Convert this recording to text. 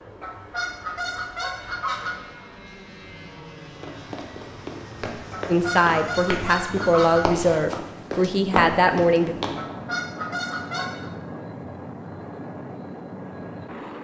Inside, for he passed before La Réserve, for he had that morning